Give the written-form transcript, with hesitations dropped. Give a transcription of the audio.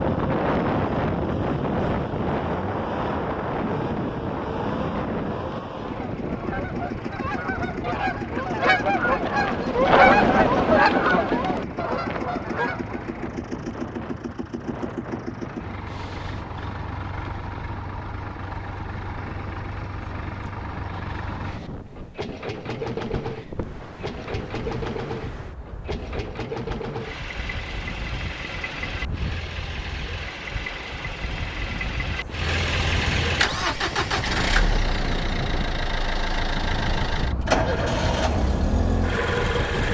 (no speech)